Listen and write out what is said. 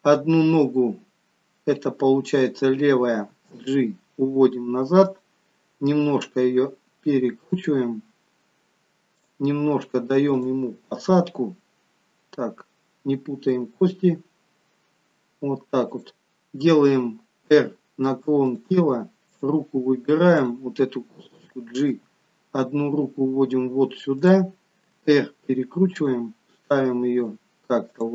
одну ногу, это получается левая G, уводим назад, немножко ее перекручиваем, немножко даем ему посадку, так, не путаем кости, вот так вот, делаем R, наклон тела, руку выбираем, вот эту косточку G, одну руку вводим вот сюда, R перекручиваем, ставим ее как-то